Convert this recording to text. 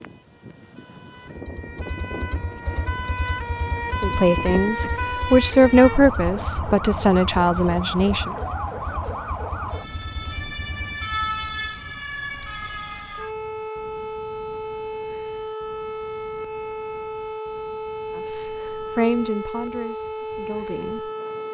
Playthings, which serve no purpose but to stun a child's imagination. Framed in ponderous gilding.